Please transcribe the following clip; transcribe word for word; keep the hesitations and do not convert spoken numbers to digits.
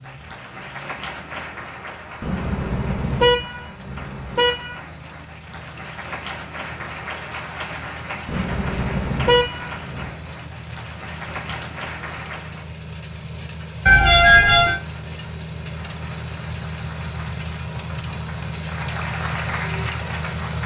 (no speech)